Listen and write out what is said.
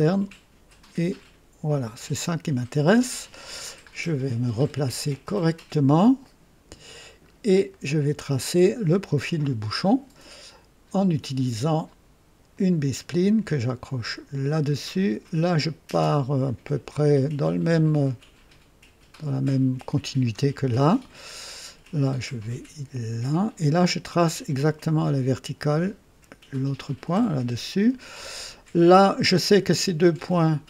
Et voilà, c'est ça qui m'intéresse. Je vais me replacer correctement et je vais tracer le profil du bouchon en utilisant une B-spline que j'accroche là-dessus. Là, je pars à peu près dans la même continuité que là. Là, je vais là. Et là, je trace exactement à la verticale l'autre point là-dessus. Là, je sais que ces deux points